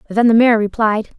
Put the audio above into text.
Then the mirror replied,